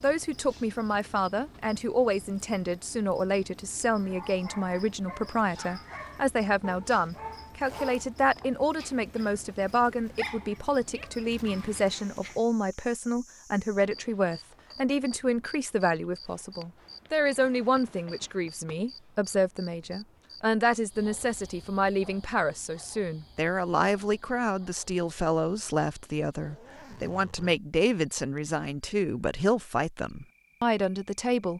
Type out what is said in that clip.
Those who took me from my father, and who always intended sooner or later to sell me again to my original proprietor, as they have now done, calculated that in order to make the most of their bargain, it would be politic to leave me in possession of all my personal and hereditary worth, and even to increase the value if possible. "There is only one thing which grieves me," observed the Major, "and that is the necessity for my leaving Paris so soon." "They're a lively crowd, the Steele fellows," laughed the other. "They want to make Davidson resign too, but he'll fight them." Hide under the table,